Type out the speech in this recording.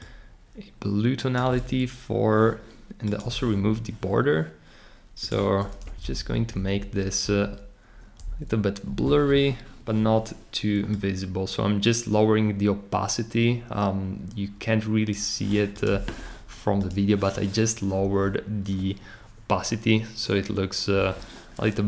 a blue tonality and also remove the border. So we're just going to make this a little bit blurry, but not too visible. So I'm just lowering the opacity. You can't really see it from the video, but I just lowered the opacity so it looks a little